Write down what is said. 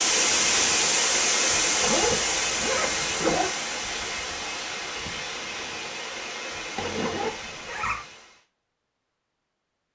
(no speech)